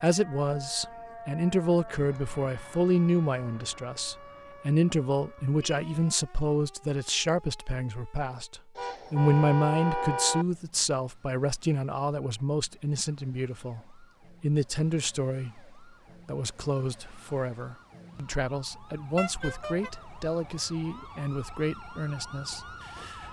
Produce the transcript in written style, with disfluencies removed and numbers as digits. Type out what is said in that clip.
As it was, an interval occurred before I fully knew my own distress, an interval in which I even supposed that its sharpest pangs were past, and when my mind could soothe itself by resting on all that was most innocent and beautiful, in the tender story that was closed forever. Traddles, at once with great delicacy and with great earnestness,